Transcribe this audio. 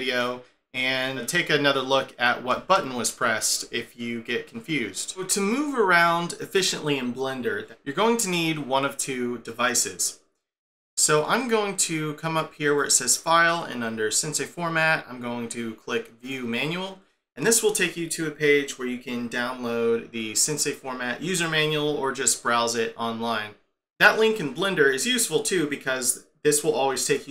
video and take another look at what button was pressed if you get confused. So to move around efficiently in Blender, you're going to need one of two devices. So I'm going to come up here where it says File, and under Sensei Format, I'm going to click View Manual. And this will take you to a page where you can download the Sensei Format user manual or just browse it online. That link in Blender is useful too because this will always take you